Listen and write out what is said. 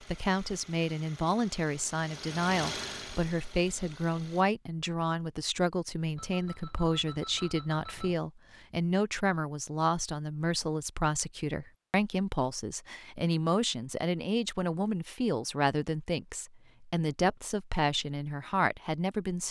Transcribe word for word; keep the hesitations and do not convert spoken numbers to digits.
The Countess made an involuntary sign of denial, but her face had grown white and drawn with the struggle to maintain the composure that she did not feel, and no tremor was lost on the merciless prosecutor. Frank impulses and emotions at an age when a woman feels rather than thinks, and the depths of passion in her heart had never been